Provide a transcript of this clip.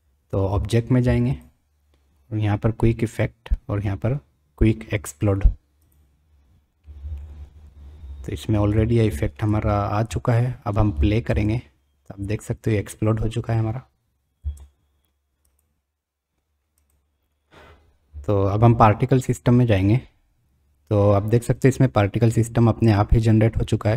तो ऑब्जेक्ट में जाएंगे और यहाँ पर क्विक इफेक्ट और यहाँ पर क्विक एक्सप्लोड। तो इसमें ऑलरेडी ये इफेक्ट हमारा आ चुका है। अब हम प्ले करेंगे तो आप देख सकते हो एक्सप्लोड हो चुका है हमारा। तो अब हम पार्टिकल सिस्टम में जाएंगे। तो आप देख सकते हो इसमें पार्टिकल सिस्टम अपने आप ही जनरेट हो चुका है।